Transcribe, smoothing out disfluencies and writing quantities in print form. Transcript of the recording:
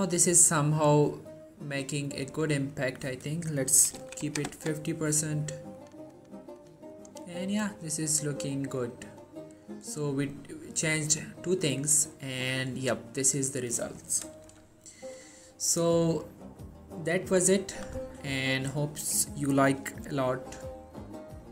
This is somehow making a good impact, I think. Let's keep it 50%, and yeah, this is looking good. So we changed 2 things, and yep, this is the results. So that was it, and hopes you like a lot.